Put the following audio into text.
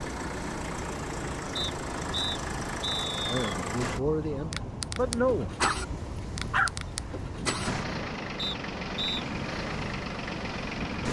Before the end, but no.